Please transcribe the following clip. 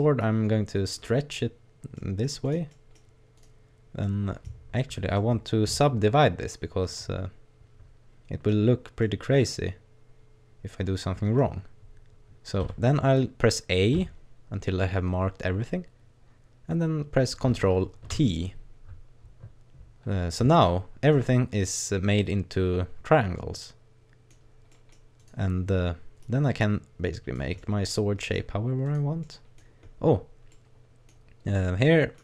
I'm going to stretch it this way. Then actually I want to subdivide this because it will look pretty crazy if I do something wrong. So then I'll press A until I have marked everything, and then press Ctrl T. So now everything is made into triangles, and then I can basically make my sword shape however I want. Oh, here